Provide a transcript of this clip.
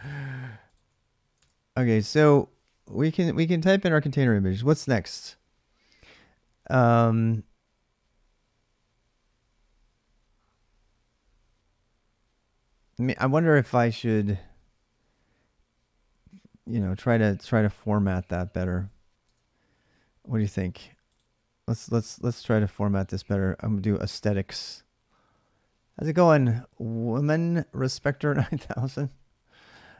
Okay, so we can type in our container image. What's next? I wonder if I should, try to format that better. What do you think? Let's try to format this better. I'm gonna do aesthetics. How's it going, Woman Respecter 9000?